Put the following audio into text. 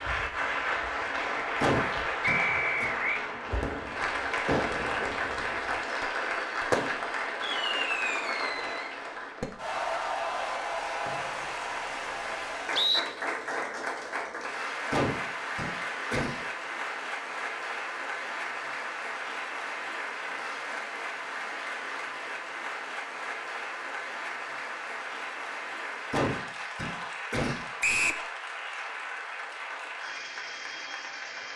(no speech)